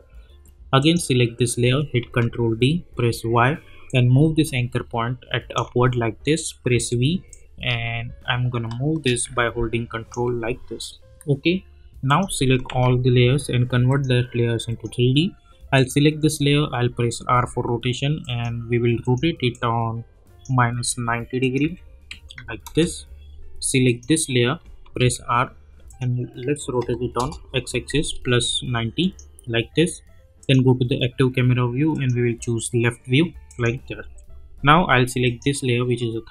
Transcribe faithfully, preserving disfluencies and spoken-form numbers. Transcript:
Again, select this layer, hit control D, press Y and move this anchor point at upward like this, press V, and I'm gonna move this by holding control like this. Okay, now select all the layers and convert the layers into three D. I'll select this layer, I'll press R for rotation and we will rotate it on minus ninety degree like this. Select this layer, press R and let's rotate it on x-axis plus ninety like this. Then go to the active camera view and we will choose left view like that. Now I'll select this layer which is a